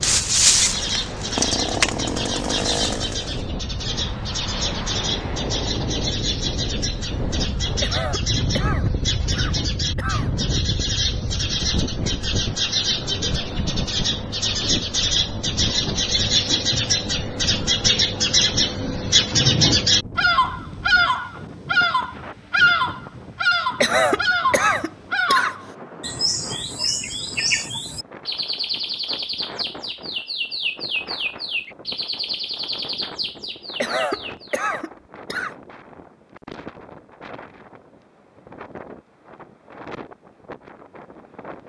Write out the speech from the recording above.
(no speech)